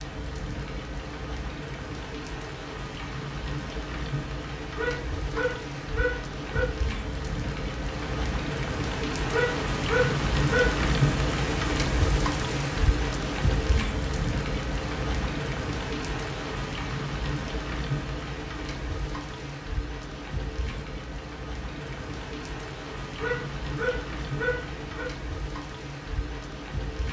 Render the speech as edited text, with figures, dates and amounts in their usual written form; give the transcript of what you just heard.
(no speech)